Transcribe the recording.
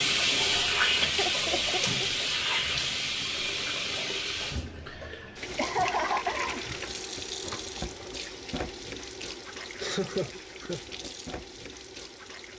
(no speech)